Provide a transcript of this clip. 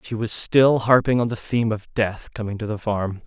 He was still harping on the theme of death coming to the farm.